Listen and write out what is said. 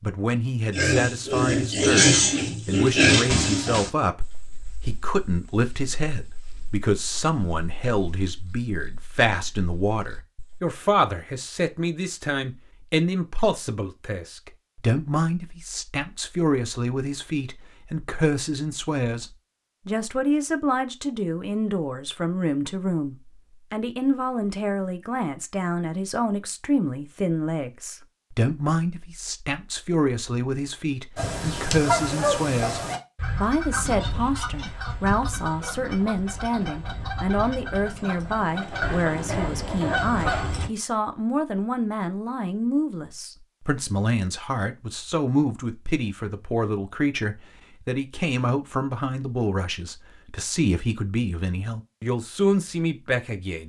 But when he had satisfied his thirst and wished to raise himself up, he couldn't lift his head, because someone held his beard fast in the water. "Your father has set me this time an impossible task." "Don't mind if he stamps furiously with his feet and curses and swears." Just what he is obliged to do indoors from room to room, and he involuntarily glanced down at his own extremely thin legs. "Don't mind if he stamps furiously with his feet and curses and swears." By the said postern, Ralph saw certain men standing, and on the earth nearby, whereas he was keen-eyed, he saw more than one man lying moveless. Prince Milan's heart was so moved with pity for the poor little creature that he came out from behind the bulrushes to see if he could be of any help. "You'll soon see me back again,"